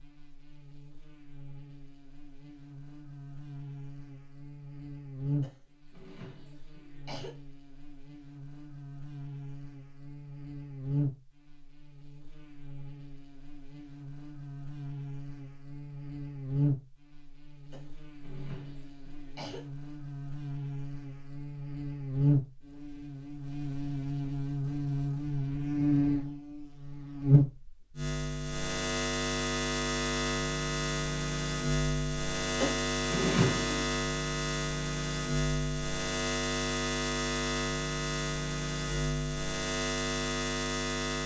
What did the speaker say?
(no speech)